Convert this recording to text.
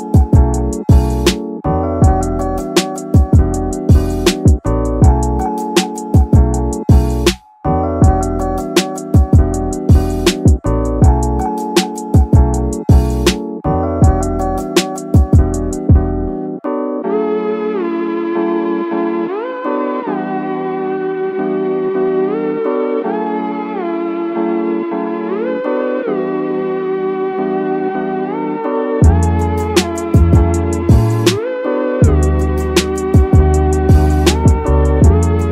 (no speech)